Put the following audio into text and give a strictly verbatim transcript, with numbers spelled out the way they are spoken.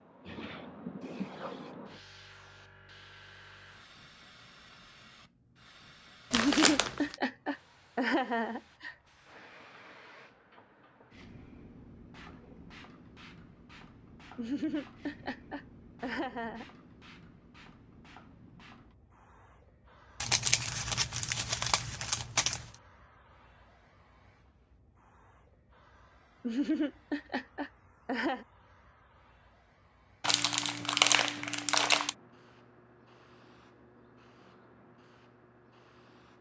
(no speech)